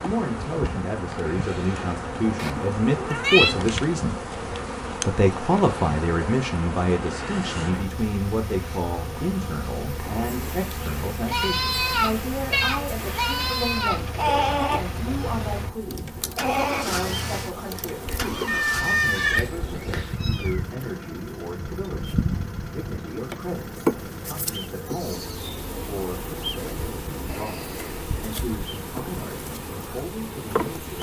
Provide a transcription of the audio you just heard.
More intelligent adversaries of the new Constitution admit the force of this reasoning, but they qualify their admission by a distinction between what they call internal and external taxation. My dear, I am the chief among men, and you are my queen. My special country of peace. Often ever possess either energy or civility, dignity or credit, confidence at home, or respect wrong, and to combine wholly to the nature